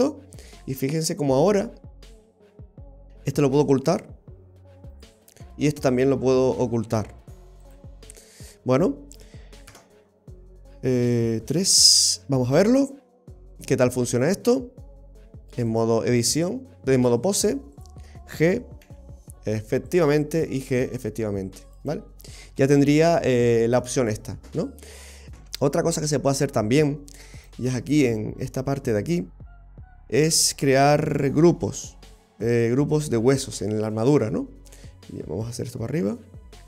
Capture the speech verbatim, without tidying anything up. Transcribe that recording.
Y fíjense como ahora este lo puedo ocultar y este también lo puedo ocultar. Bueno, eh, tres, vamos a verlo. ¿Qué tal funciona esto? En modo edición, en modo pose, G, efectivamente, y G, efectivamente, ¿vale? Ya tendría eh, la opción esta, ¿no? Otra cosa que se puede hacer también, y es aquí en esta parte de aquí, es crear grupos, eh, grupos de huesos en la armadura, ¿no? Y vamos a hacer esto para arriba,